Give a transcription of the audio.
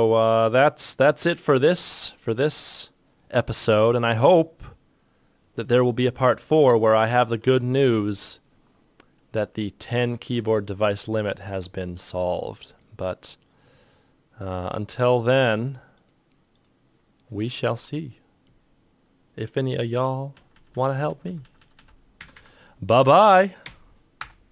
So that's it for this episode, and I hope that there will be a part 4 where I have the good news that the 10 keyboard device limit has been solved. But until then, we shall see if any of y'all want to help me. Bye-bye.